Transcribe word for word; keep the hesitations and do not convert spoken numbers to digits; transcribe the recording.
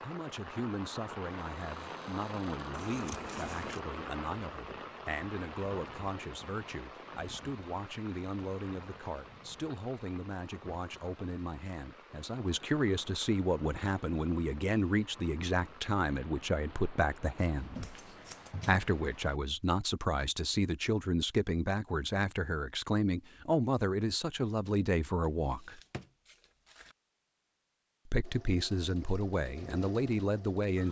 How much of human suffering I have not only relieved, but actually annihilated. And in a glow of conscious virtue, I stood watching the unloading of the cart, still holding the magic watch open in my hand, as I was curious to see what would happen when we again reached the exact time at which I had put back the hand. After which I was not surprised to see the children skipping backwards after her, exclaiming, "Oh, Mother, it is such a lovely day for a walk." Picked to pieces and put away, and the lady led the way into